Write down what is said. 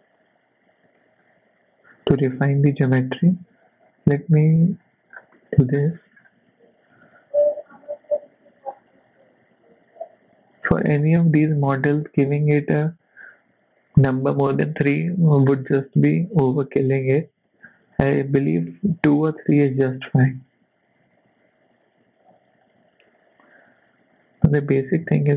To refine the geometry, let me do this. For any of these models, giving it a number more than 3 would just be overkilling it. I believe 2 or 3 is just fine. The basic thing is